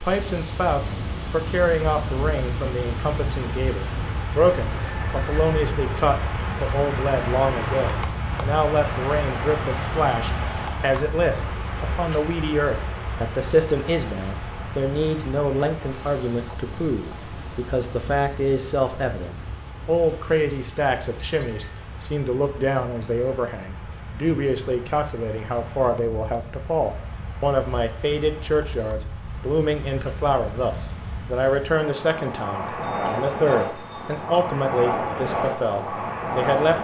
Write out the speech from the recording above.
Pipes and spouts for carrying off the rain from the encompassing gables, broken or feloniously cut for old lead long ago, now let the rain drip and splash as it lisped upon the weedy earth. That the system is bad, there needs no lengthened argument to prove, because the fact is self-evident. Old crazy stacks of chimneys seem to look down as they overhang, dubiously calculating how far they will have to fall. One of my faded churchyards blooming into flower thus. Then I returned the second time, and the third, and ultimately this befell. They had left